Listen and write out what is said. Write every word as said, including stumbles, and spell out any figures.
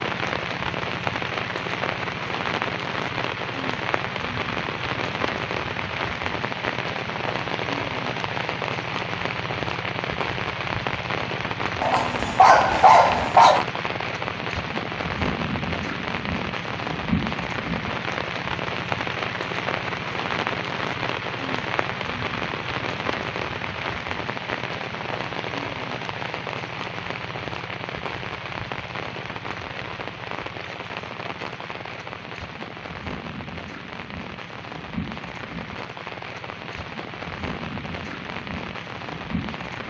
(no speech)